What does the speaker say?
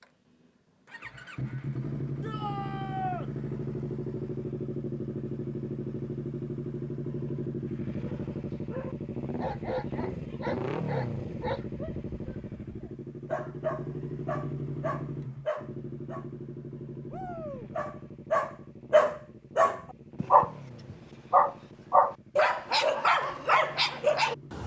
(no speech)